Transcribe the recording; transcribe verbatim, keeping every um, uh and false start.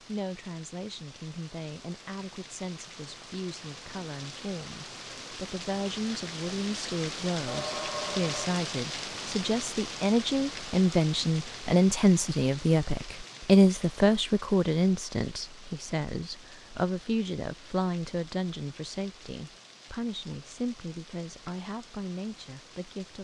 No translation can convey an adequate sense of this beauty of colour and form, but the versions of William Stuart Rose, here cited, suggest the energy, invention, and intensity of the epic. It is the first recorded instance, he says, of a fugitive flying to a dungeon for safety. Punish me simply because I have by nature the gift of